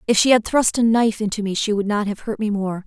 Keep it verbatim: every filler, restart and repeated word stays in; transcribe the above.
If she had thrust a knife into me, she would not have hurt me more.